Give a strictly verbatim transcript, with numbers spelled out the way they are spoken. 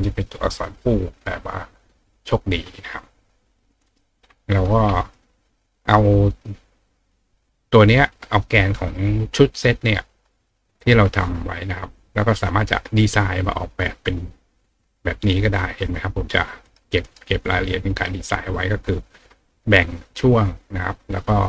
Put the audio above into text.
จะเป็นตัวอักษรผู้แปลว่าโชคดีนะครับเราก็เอาตัวเนี้ยเอาแกนของชุดเซตเนี่ยที่เราทำไว้นะครับแล้วก็สามารถจะดีไซน์มาออกแบบเป็นแบบนี้ก็ได้เห็นไหมครับผมจะเก็บเก็บรายละเอียดในการดีไซน์ไว้ก็คือแบ่งช่วงนะครับแล้วก็